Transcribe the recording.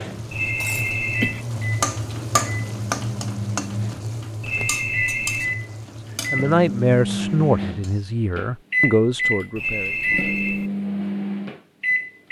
And the nightmare snorted in his ear and goes toward repairing.